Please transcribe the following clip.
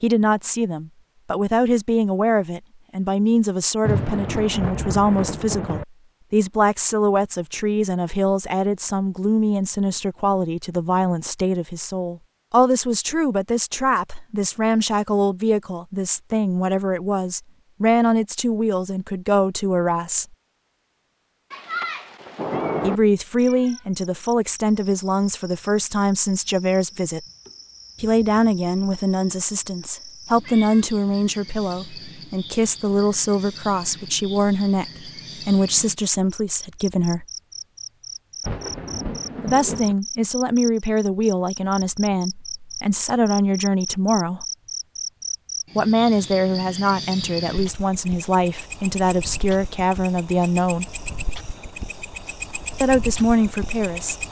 He did not see them, but without his being aware of it, and by means of a sort of penetration which was almost physical, these black silhouettes of trees and of hills added some gloomy and sinister quality to the violent state of his soul. All this was true, but this trap, this ramshackle old vehicle, this thing, whatever it was, ran on its 2 wheels and could go to Arras. He breathed freely and to the full extent of his lungs for the first time since Javert's visit. He lay down again with the nun's assistance, helped the nun to arrange her pillow, and kissed the little silver cross which she wore in her neck, and which Sister Simplice had given her. The best thing is to let me repair the wheel like an honest man, and set out on your journey tomorrow. What man is there who has not entered at least once in his life into that obscure cavern of the unknown? Set out this morning for Paris,